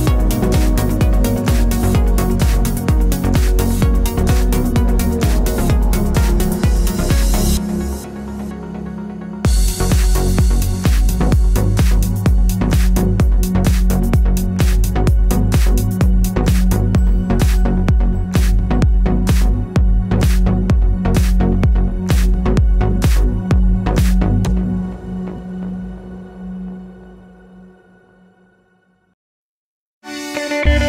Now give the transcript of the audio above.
(no speech)